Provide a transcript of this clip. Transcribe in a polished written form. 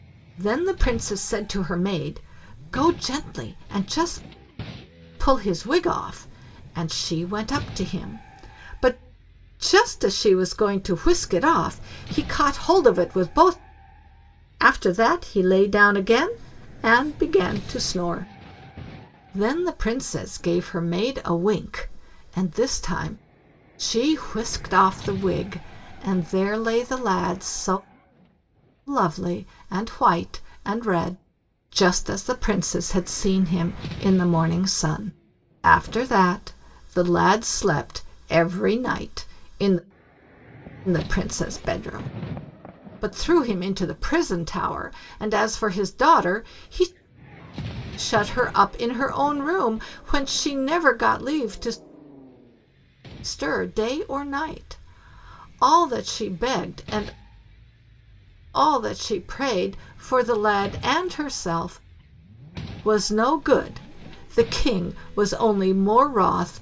Then the Princess said to her maid, "Go gently and just pull his wig off"; and she went up to him, but just as she was going to whisk it off, he caught hold of it with both. After that he lay down again and began to snore. Then the Princess gave her maid a wink, and this time she whisked off the wig, and there lay the lad so lovely and white and red, just as the Princess had seen him in the morning sun. After that the lad slept every night in the Princess' bedroom, but threw him into the prison tower, and as for his daughter, he shut her up in her own room, whence she never got leave to stir day or night. All that she begged and all that she prayed for the lad and herself was no good. The king was only more wroth